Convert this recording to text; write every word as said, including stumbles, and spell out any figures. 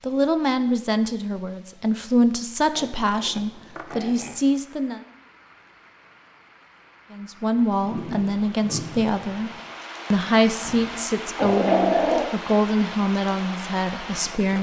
The little man resented her words and flew into such a passion that he seized the net against one wall and then against the other. In the high seat sits Odin, a golden helmet on his head, a spear in